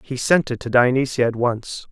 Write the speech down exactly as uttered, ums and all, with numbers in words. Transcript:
He sent it to Dionysia at once.